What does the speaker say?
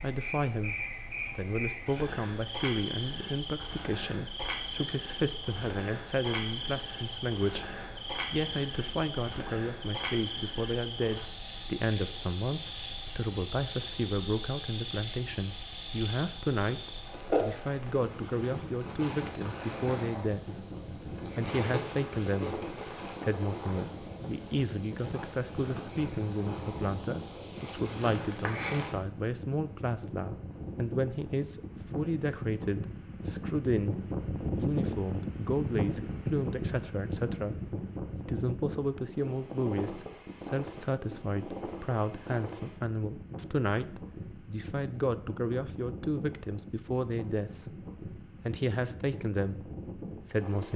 I defy him. Then witnessed overcome by fury and intoxication, shook his fist to heaven and said in blasphemous language, "Yes, I defy God to carry off my slaves before they are dead." The end of some months, terrible typhus fever broke out in the plantation. You have tonight defied God to carry off your 2 victims before they are dead. And he has taken them, said Monsignor. We easily got access to the sleeping room of the planter, which was lighted on the inside by a small glass slab, and when he is fully decorated, screwed in, uniformed, gold-laced, plumed, etc., etc., it is impossible to see a more glorious, self-satisfied, proud, handsome animal. Tonight, defied God to carry off your 2 victims before their death, and he has taken them, said Monsignor.